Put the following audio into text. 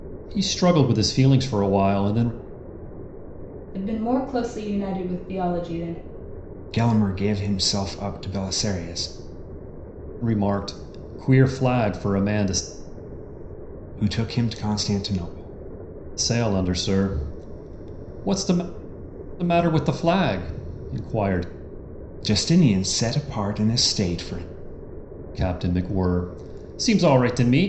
He struggled with his feelings for a while, and then had been more closely united with theology than Gelimer gave himself up to Belisarius. Remarked, queer flag for a man who took him to Constantinople. Sail under, sir. What's the matter with the flag? Inquired. Justinian set apart an estate for him. Captain MacWhirr. Seems all right to me.